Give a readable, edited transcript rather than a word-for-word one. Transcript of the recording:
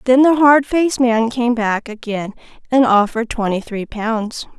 Then the hard-faced man came back again and offered 23 pounds.